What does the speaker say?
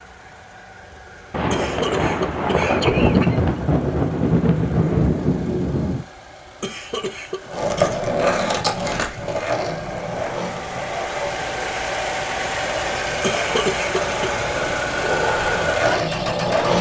(no speech)